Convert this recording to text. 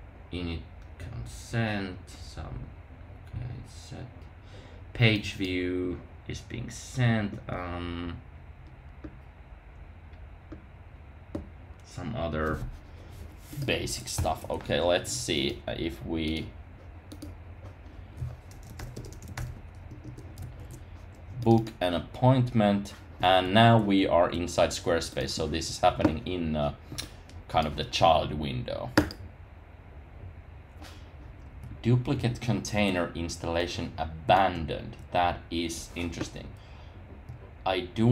init consent, set page view is being sent, some other basic stuff. Okay, let's see if we book an appointment, and now we are inside Squarespace. So this is happening in kind of the child window. Duplicate container installation abandoned. That is interesting. I do